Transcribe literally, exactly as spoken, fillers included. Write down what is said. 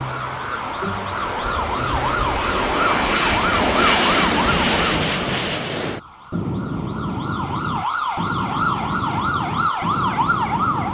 (no speech)